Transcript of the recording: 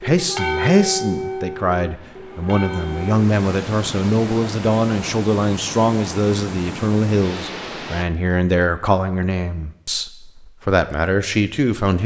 "Hasten, hasten!" they cried, and one of them, a young man with a torso noble as the dawn and shoulder lines strong as those of the eternal hills, ran here and there calling her names. For that matter, she too found